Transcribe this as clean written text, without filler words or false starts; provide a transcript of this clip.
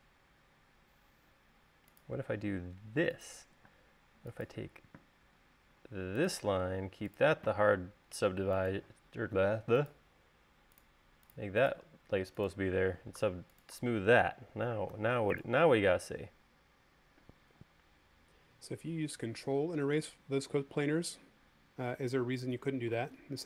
What if I do this? What if I take this line, keep that the hard subdivide, or make that like it's supposed to be there, and smooth that. Now what do you gotta say? So if you use Control and erase those coplanars, is there a reason you couldn't do that?